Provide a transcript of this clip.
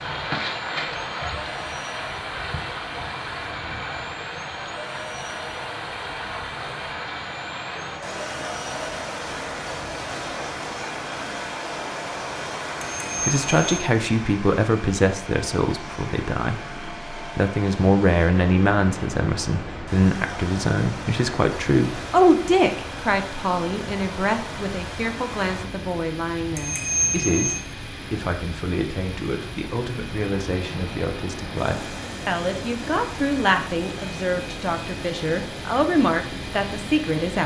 It is tragic how few people ever possess their souls before they die. Nothing is more rare in any man, says Emerson, than an act of his own, which is quite true. "Oh, Dick!" cried Polly, in a breath, with a fearful glance at the boy lying there. It is, if I can fully attain to it, the ultimate realization of the artistic life. Well, if you've got through laughing, observed Dr. Fisher, I'll remark that the secret is out.